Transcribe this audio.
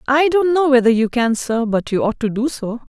I don't know whether you can, sir, but you ought to do so.